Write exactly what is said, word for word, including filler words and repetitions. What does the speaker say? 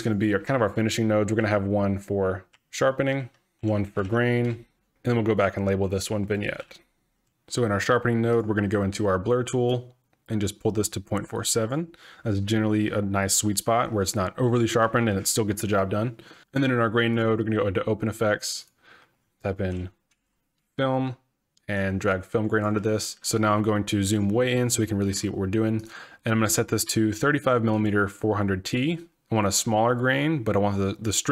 going to be our, kind of our finishing nodes. We're going to have one for sharpening, one for grain, and then we'll go back and label this one vignette. So in our sharpening node, we're going to go into our blur tool and just pull this to zero point four seven. That's generally a nice sweet spot where it's not overly sharpened and it still gets the job done. And then in our grain node, we're going to go into open effects, type in film, and drag film grain onto this. So now I'm going to zoom way in so we can really see what we're doing. And I'm going to set this to thirty-five millimeter four hundred T. I want a smaller grain, but I want the, the